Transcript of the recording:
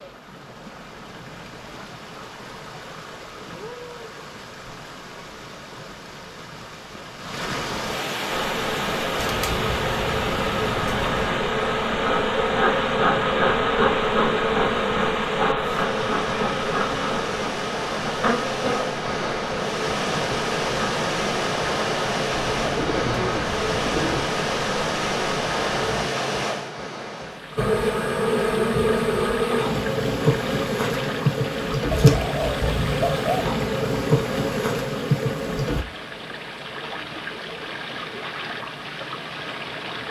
(no speech)